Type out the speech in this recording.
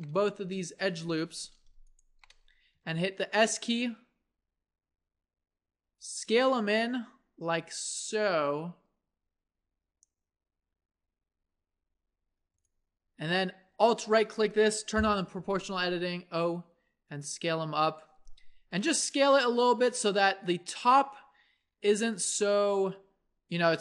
both of these edge loops and hit the S key. Scale them in like so. And then Alt right click this, turn on the proportional editing, O, and scale them up. And just scale it a little bit so that the top isn't so, you know,